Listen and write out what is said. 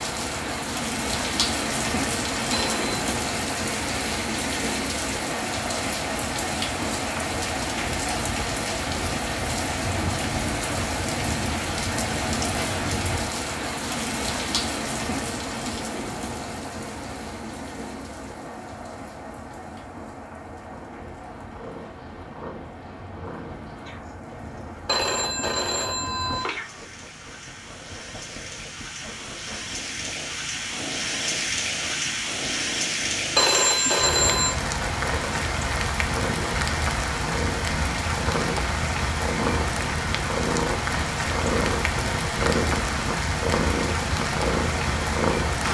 (no speech)